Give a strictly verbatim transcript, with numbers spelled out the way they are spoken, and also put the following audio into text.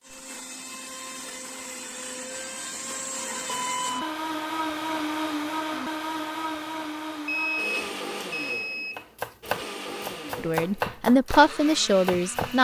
And the puff in the shoulders, not